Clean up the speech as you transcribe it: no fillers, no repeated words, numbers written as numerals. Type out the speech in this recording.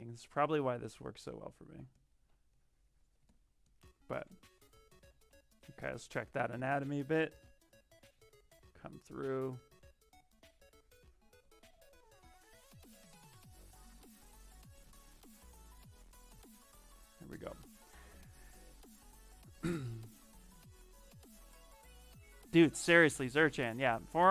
It's probably why this works so well for me. But okay, let's check that anatomy bit. Come through. There we go. Dude, seriously, Zerchan, yeah.